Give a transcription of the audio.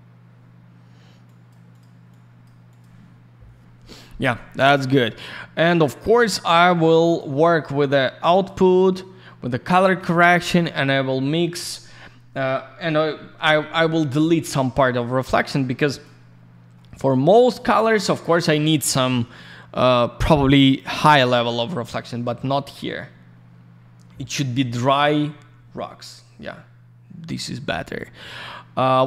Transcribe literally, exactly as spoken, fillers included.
Yeah, that's good. And of course, I will work with the output, with the color correction, and I will mix, uh, and I, I, I will delete some part of reflection, because for most colors, of course, I need some uh, probably high level of reflection, but not here. It should be dry rocks. Yeah, this is better. Uh,